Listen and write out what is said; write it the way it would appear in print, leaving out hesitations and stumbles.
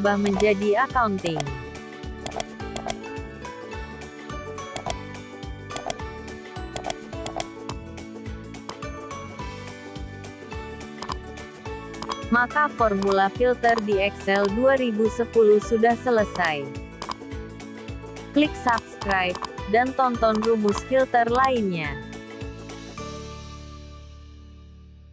berubah menjadi accounting. Maka formula filter di Excel 2010 sudah selesai. Klik subscribe, dan tonton rumus filter lainnya.